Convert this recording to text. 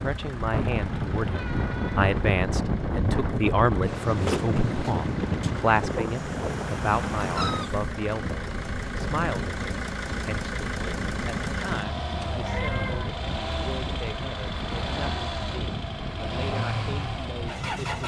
Stretching my hand toward him, I advanced and took the armlet from his open palm, clasping it about my arm above the elbow, smiled at him, and stood. At the time, the ceremony would take place, but later I came to know